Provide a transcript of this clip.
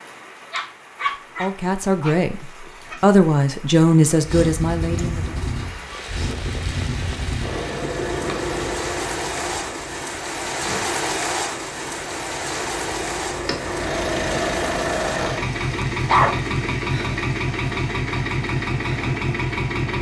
All cats are gray. Otherwise, Joan is as good as my lady in the dark.